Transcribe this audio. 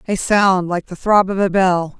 A sound like the throb of a bell.